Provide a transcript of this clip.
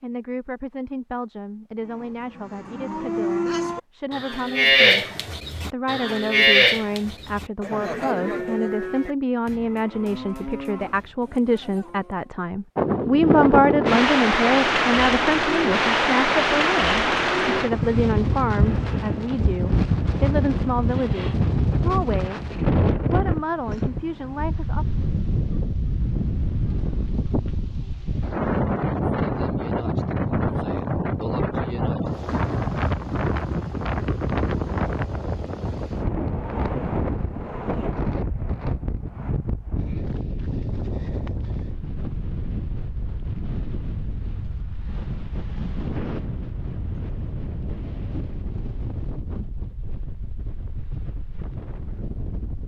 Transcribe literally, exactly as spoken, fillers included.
In the group representing Belgium, it is only natural that Edith Cavil should have a prominent place. The writer went over to Ukraine after the war closed, and it is simply beyond the imagination to picture the actual conditions at that time. We bombarded London and Paris, and now the French and English have smashed up Berlin. Instead of living on farms, as we do, they live in small villages. Always. What a muddle and confusion life is up.